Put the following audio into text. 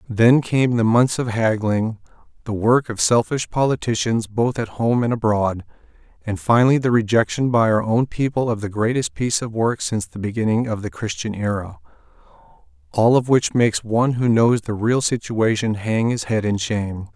Then came the months of haggling, the work of selfish politicians both at home and abroad, and finally the rejection by our own people of the greatest piece of work since the beginning of the Christian era, all of which makes one who knows the real situation hang his head in shame.